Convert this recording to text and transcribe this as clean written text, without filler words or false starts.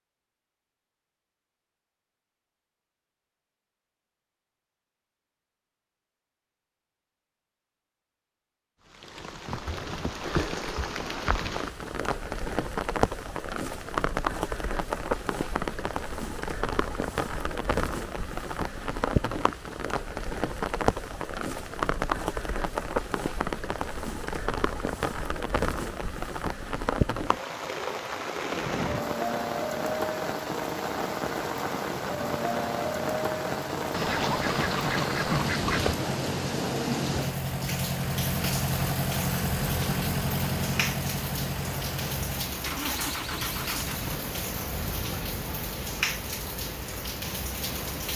(no speech)